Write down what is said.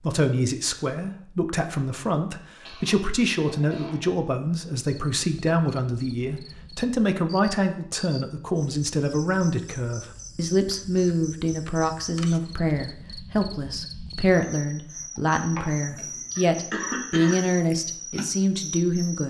Not only is it square, looked at from the front, but you're pretty sure to note that the jawbones, as they proceed downward under the ear, tend to make a right-angled turn at the corners instead of a rounded curve. His lips moved in a paroxysm of prayer, helpless, parrot-learned, Latin prayer. Yet, being in earnest, it seemed to do him good.